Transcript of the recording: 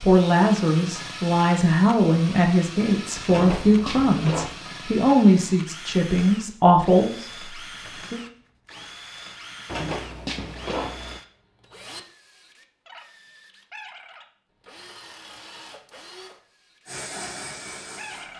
For Lazarus lies howling at his gates for a few crumbs. He only seeks chippings, offals.